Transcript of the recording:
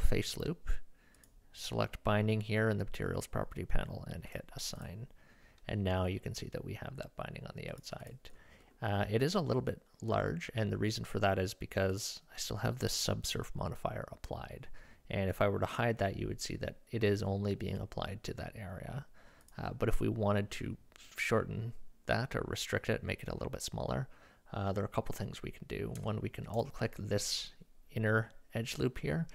face loop. Select binding here in the materials property panel and hit assign. And now you can see that we have that binding on the outside. It is a little bit large, and the reason for that is because I still have this subsurf modifier applied. And if I were to hide that, you would see that it is only being applied to that area. But if we wanted to shorten that or restrict it, make it a little bit smaller, there are a couple things we can do. One, we can alt-click this inner edge loop here,